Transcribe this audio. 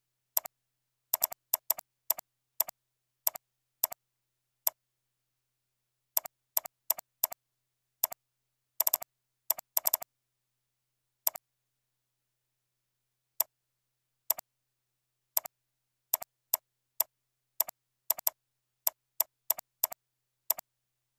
(no speech)